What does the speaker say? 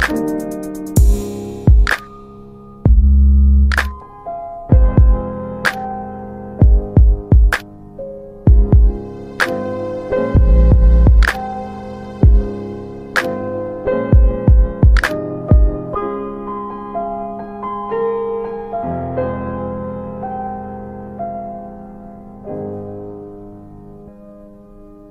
(no speech)